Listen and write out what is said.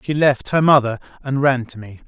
She left her mother and ran to me.